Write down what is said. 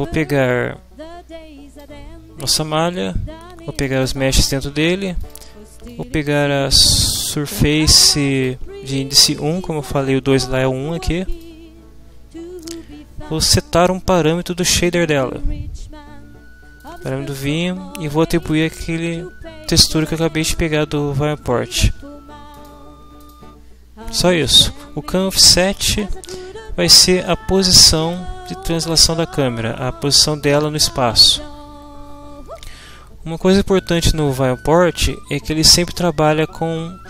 Vou pegar nossa malha, vou pegar os meshes dentro dele, vou pegar a surface de índice 1, como eu falei, o 2 lá é o 1 aqui. Vou setar um parâmetro do shader dela, parâmetro do Vim, e vou atribuir aquele textura que eu acabei de pegar do viewport. Só isso. O cam offset vai ser a posição de translação da câmera, a posição dela no espaço. Uma coisa importante no viewport é que ele sempre trabalha com